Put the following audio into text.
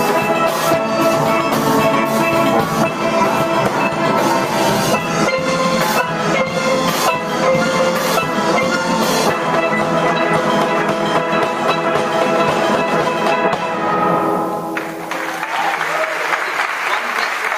(no speech)